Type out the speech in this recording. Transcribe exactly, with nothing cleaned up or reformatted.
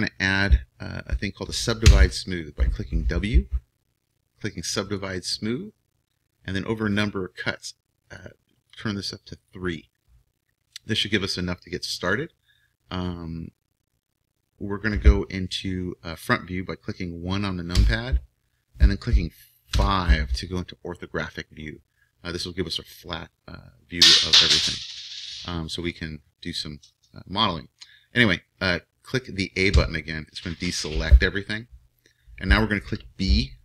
I'm going to add uh, a thing called a subdivide smooth by clicking W, clicking subdivide smooth, and then over a number of cuts, uh, turn this up to three. This should give us enough to get started. Um, we're going to go into uh, front view by clicking one on the numpad, and then clicking five to go into orthographic view. Uh, this will give us a flat uh, view of everything, um, so we can do some uh, modeling. Anyway, uh, click the A button again. It's going to deselect everything. And now we're going to click B